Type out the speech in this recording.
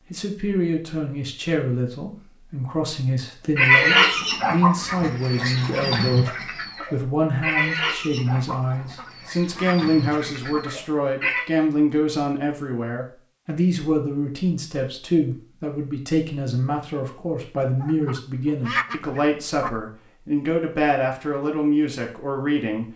His superior turning his chair a little, and crossing his thin legs, leaned sideways on his elbows, with one hand shading his eyes. "Since gambling houses were destroyed, gambling goes on everywhere." And these were the routine steps, too, that would be taken as a matter of course by the merest beginner. Take a light supper, and go to bed after a little music or reading,